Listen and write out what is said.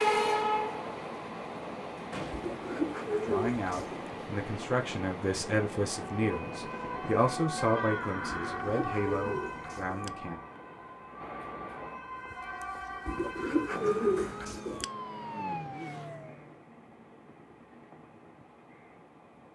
drawing out in the construction of this edifice of needles. He also saw by glimpses a red halo around the camp.